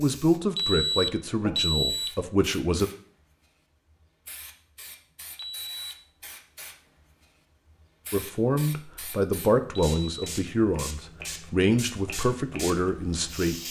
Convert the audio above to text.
was built of brick like its original, of which it was a were formed by the bark dwellings of the Hurons, ranged with perfect order in straight